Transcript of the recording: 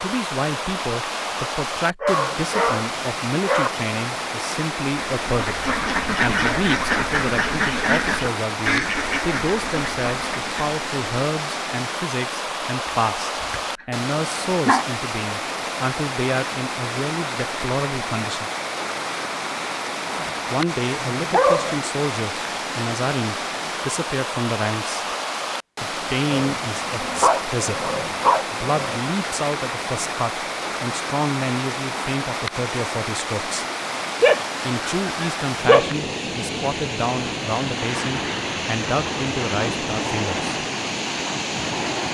To these wild people, the protracted discipline of military training is simply a purgatory, and for weeks before the recruited officers are due, they dose themselves with powerful herbs and physics and fast, and nurse souls into being until they are in a really deplorable condition. One day, a little Christian soldier, a Nazarene, disappeared from the ranks. The pain is exquisite. Blood leaps out at the first cut, and strong men usually faint after 30 or 40 strokes. In true Eastern fashion, he squatted down round the basin and dug into the rice with our fingers.